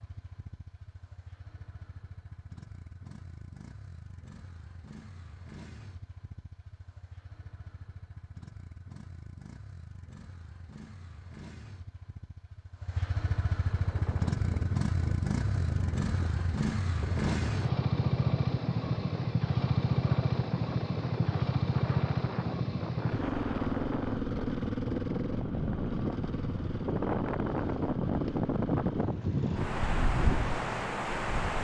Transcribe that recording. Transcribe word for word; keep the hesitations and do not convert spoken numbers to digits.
(no speech)